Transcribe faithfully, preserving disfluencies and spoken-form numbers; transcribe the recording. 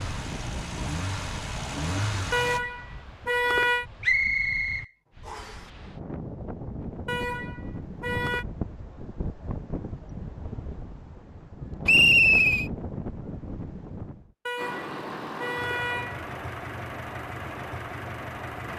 (no speech)